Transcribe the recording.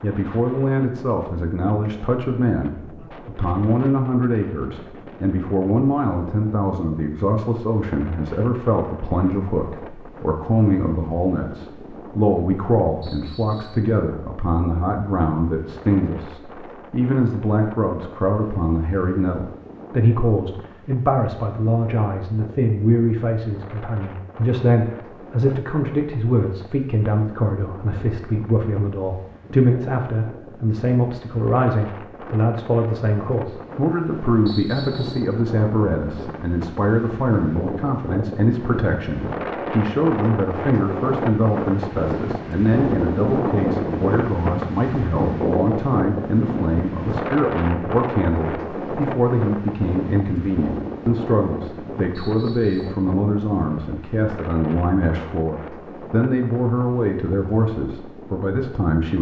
Yet before the land itself has acknowledged touch of man, upon 1 in 100 acres, and before 1 mile in 10,000 of the exhaustless ocean has ever felt the plunge of hook, or combing of the haul nets, lo, we crawl in flocks together upon the hot ground that stings us, even as the black grubs crowd upon the harried nettle. Then he paused, embarrassed by the large eyes and the thin, weary face of his companion. And just then, as if to contradict his words, feet came down the corridor and a fist beat roughly on the door. 2 minutes after, and the same obstacle arising, the lads followed the same course. In order to prove the efficacy of this apparatus and inspire the firemen with confidence in its protection, he showed them that a finger first enveloped in asbestos and then in a double case of wire gauze might be held a long time in the flame of a spirit lamp or candle before the heat became inconvenient. In struggles, they tore the babe from the mother's arms and cast it on the lime ash floor. Then they bore her away to their horses, for by this time she